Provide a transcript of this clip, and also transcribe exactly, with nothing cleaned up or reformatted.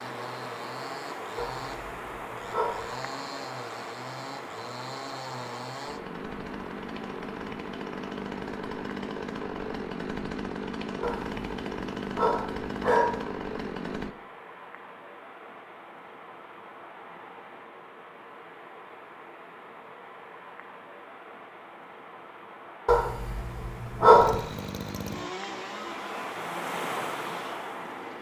(no speech)